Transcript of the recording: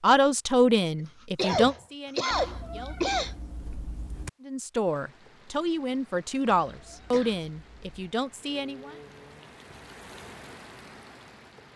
Otto's towed in. If you don't see anyone, yell in store. Tow you in for $2. Towed in. If you don't see anyone.